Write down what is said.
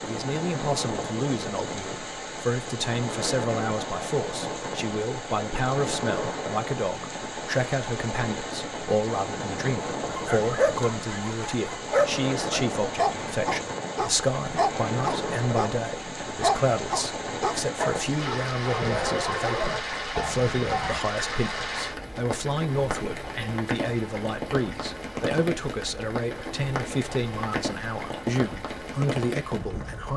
It is nearly impossible to lose an Ogmore, for if detained for several hours by force, she will, by the power of smell, like a dog, track out her companions, or rather than a dreamer, for, according to the muleteer, she is the chief object of affection. The sky, by night and by day, is cloudless, except for a few round little masses of vapour that floated over the highest pinnacles. They were flying northward, and with the aid of a light breeze, they overtook us at a rate of 10 or 15 miles an hour, home to the equable and